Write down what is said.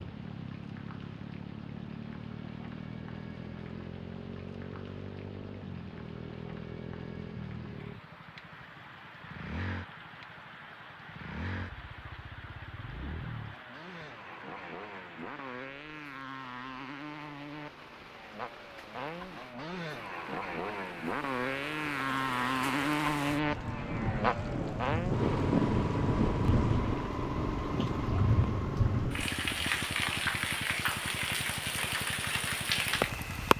(no speech)